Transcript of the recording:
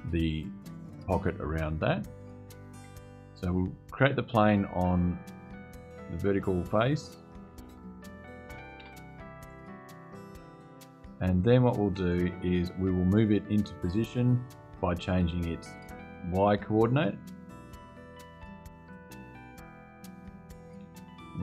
the pocket around that. So we'll create the plane on the vertical face, and then what we'll do is we will move it into position by changing its Y coordinate.